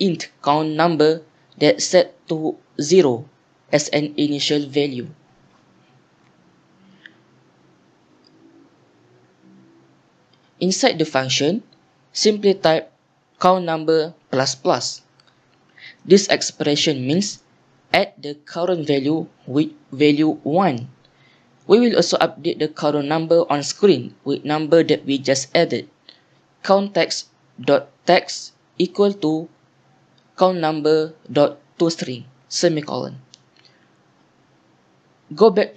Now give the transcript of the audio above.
int count number that's set to 0 as an initial value. Inside the function, simply type count number ++. This expression means add the current value with value 1. We will also update the current number on screen with number that we just added. countText.text equal to countNumber.toString, semicolon. Go back